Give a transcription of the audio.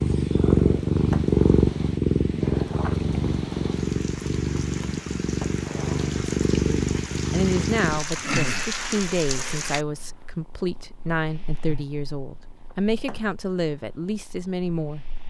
And it is now but just 15 days since I was complete 9 and 30 years old. I make account to live at least as many more,